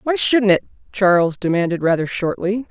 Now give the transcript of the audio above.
"Why shouldn't it?" Charles demanded rather shortly,